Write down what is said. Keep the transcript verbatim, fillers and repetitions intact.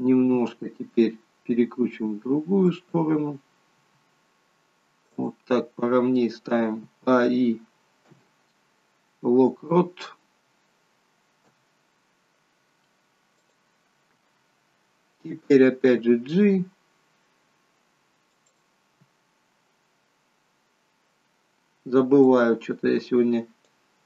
немножко теперь перекручиваем в другую сторону. Вот так поровнее ставим. А и лок-рот. Теперь опять же G. Забываю, что-то я сегодня